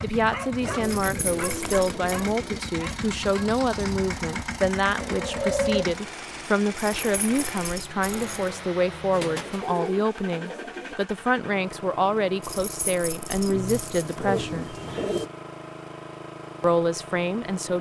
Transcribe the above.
The Piazza di San Marco was filled by a multitude who showed no other movement than that which proceeded from the pressure of newcomers trying to force their way forward from all the openings, but the front ranks were already close serried and resisted the pressure. Rolla's frame and so